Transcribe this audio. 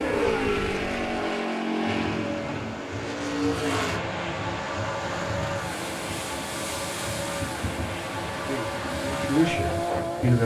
Mission.